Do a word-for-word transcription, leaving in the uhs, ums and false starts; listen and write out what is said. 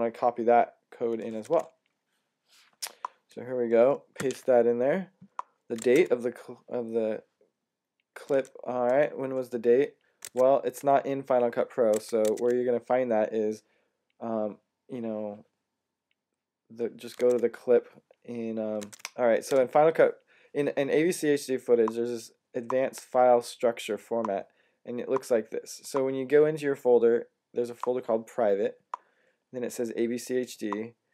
I copy that code in as well. So here we go. Paste that in there. The date of the cl of the clip. All right. When was the date? Well, it's not in Final Cut Pro, so where you're going to find that is, um, you know, the just go to the clip in. Um, all right. So in Final Cut, in in A V C H D footage, there's this advanced file structure format, and it looks like this. So when you go into your folder, there's a folder called private. Then it says A V C H D.